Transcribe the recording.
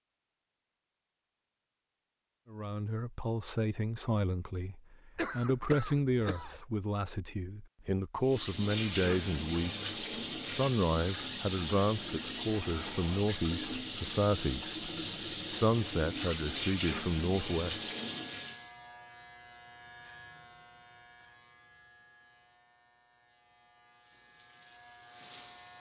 Around her, pulsating silently and oppressing the earth with lassitude. In the course of many days and weeks, sunrise had advanced its quarters from northeast to southeast. Sunset had receded from northwest.